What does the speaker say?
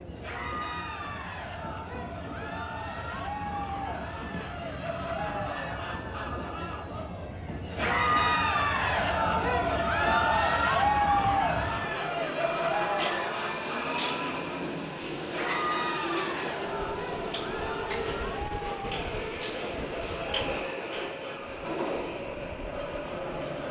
(no speech)